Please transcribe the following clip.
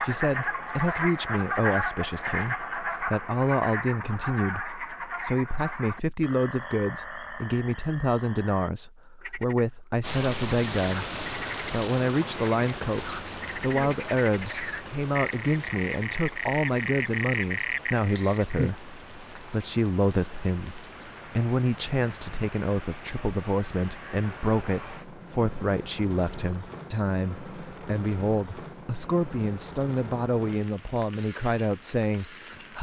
She said, "It hath reached me, O auspicious king, that Ala al-Din continued, so he packed me 50 loads of goods and gave me 10,000 dinars, wherewith I set out for Baghdad. But when I reached the Lion's Copse, the wild Arabs came out against me and took all my goods and monies. Now he loveth her, but she loatheth him. And when he chanced to take an oath of triple divorcement and broke it, forthright she left him. Time, and behold, a scorpion stung the Badawi in the palm, and he cried out, saying,